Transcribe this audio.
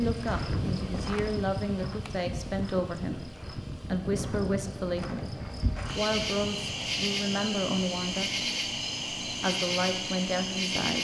Look up into his ear-loving little face bent over him and whisper wistfully, "Wild rose, you'll remember, Onuwanda," as the light went out of his eyes.